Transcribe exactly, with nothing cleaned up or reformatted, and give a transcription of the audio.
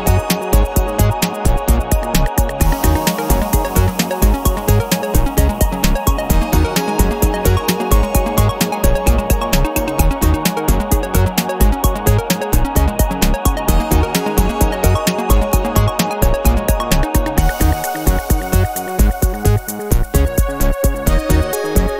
(no speech)